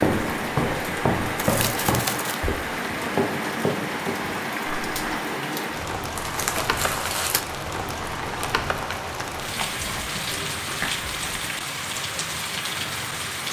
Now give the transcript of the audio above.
(no speech)